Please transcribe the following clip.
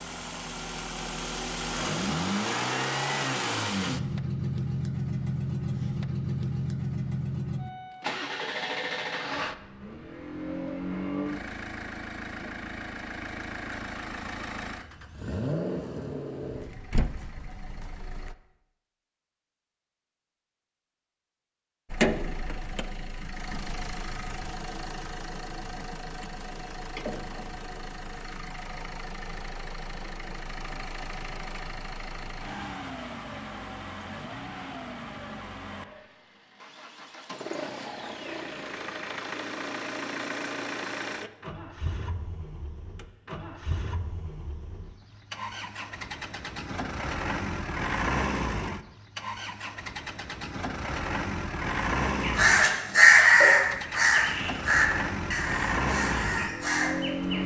(no speech)